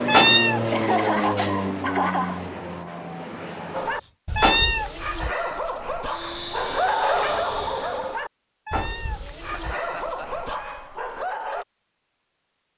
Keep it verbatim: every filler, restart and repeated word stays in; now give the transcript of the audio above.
(no speech)